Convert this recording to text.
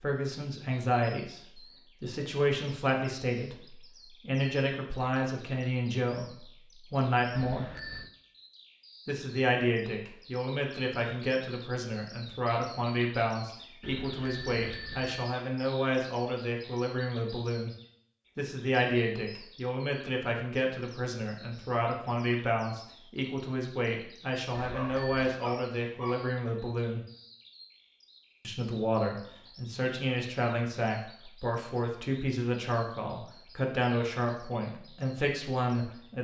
Ferguson's Anxieties. The Situation flatly stated. Energetic Replies of Kennedy and Joe. One Night More. "This is the idea, Dick. You'll admit that if I can get to the prisoner and throw out a quantity of ballast equal to his weight, I shall have in no wise altered the equilibrium of the balloon. This is the idea, Dick. You'll admit that if I can get to the prisoner and throw out a quantity of ballast equal to his weight, I shall have in no wise altered the equilibrium of the balloon." Of the water, and searching in his travelling sack, brought forth 2 pieces of charcoal, cut down to a sharp point, and fixed one at